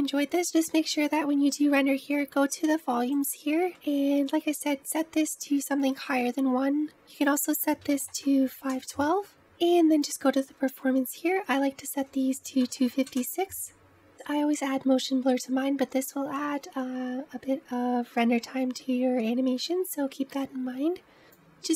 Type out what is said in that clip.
enjoyed this, just make sure that when you do render here, go to the volumes here, and like I said, set this to something higher than 1. You can also set this to 512, and then just go to the performance here. I like to set these to 256. I always add motion blur to mine, but this will add a bit of render time to your animation, so keep that in mind.